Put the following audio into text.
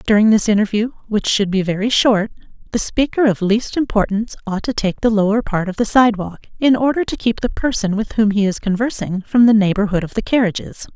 During this interview, which should be very short, the speaker of least importance ought to take the lower part of the sidewalk in order to keep the person with whom he is conversing from the neighborhood of the carriages.